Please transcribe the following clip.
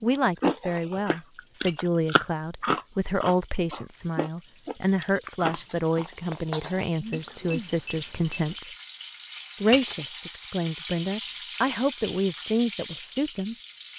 "We like this very well," said Julia Cloud, with her old patient smile, and the hurt flush that always accompanied her answers to her sister's contempt. "Gracious!" exclaimed Brenda, "I hope that we have things that will suit them."